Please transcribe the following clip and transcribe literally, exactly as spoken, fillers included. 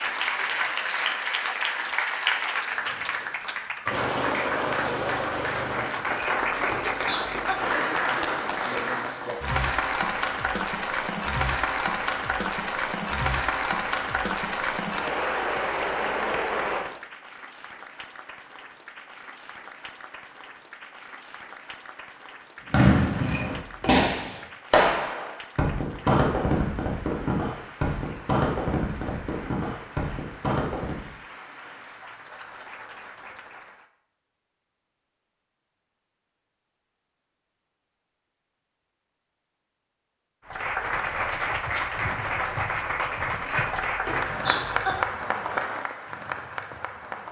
(no speech)